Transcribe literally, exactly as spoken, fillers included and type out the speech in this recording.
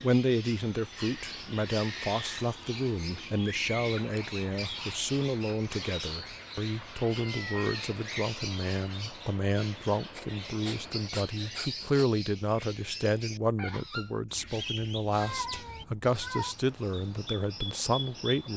When they had eaten their fruit, Madame Voss left the room, and Michel and Adrien were soon alone together. He told him the words of a drunken man, a man drunk and bruised and bloody, who clearly did not understand in one minute the words spoken in the last. Augustus did learn that there had been some great